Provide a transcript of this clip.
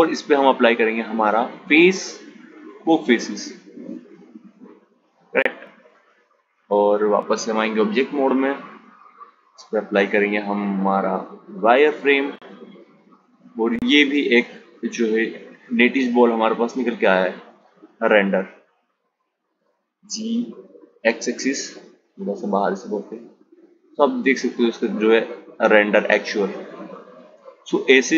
और इस पे हम अप्लाई करेंगे हमारा फेस, वो फेसेस, करेक्ट। और वापस हम आएंगे ऑब्जेक्ट मोड में, इस पे अप्लाई करेंगे हम हमारा वायर फ्रेम, और ये भी एक जो है लेटिस बॉल हमारे पास निकल के आया है रेंडर जी एक्स एक्सिस, थोड़ा सा बाहर से बोलते हैं, तो आप देख सकते हो इसका जो है रेंडर एक्चुअल। सो ऐसे